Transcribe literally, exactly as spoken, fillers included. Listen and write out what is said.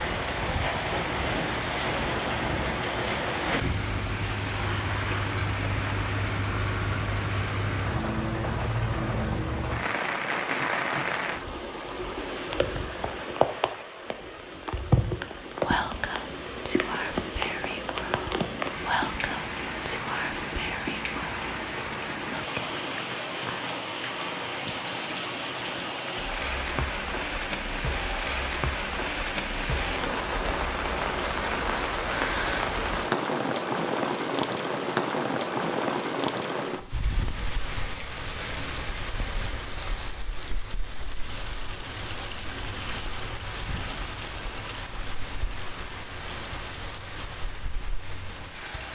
(no speech)